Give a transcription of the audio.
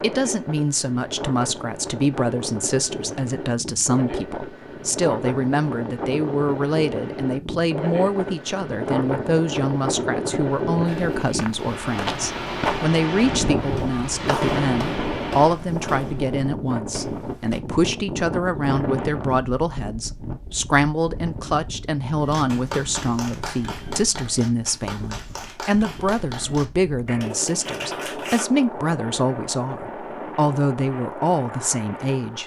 It doesn't mean so much to muskrats to be brothers and sisters as it does to some people. Still, they remembered that they were related, and they played more with each other than with those young muskrats who were only their cousins or friends. When they reached the old nest at the end, all of them tried to get in at once, and they pushed each other around with their broad little heads, scrambled and clutched and held on with their strong little feet. Sisters in this family, and the brothers were bigger than the sisters, as mink brothers always are, although they were all the same age.